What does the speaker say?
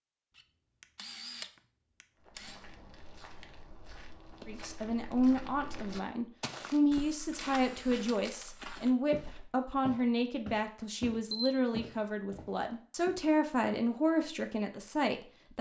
Freaks of an own aunt of mine, whom he used to tie up to a joist, and whip upon her naked back till she was literally covered with blood. So terrified and horror stricken at the sight,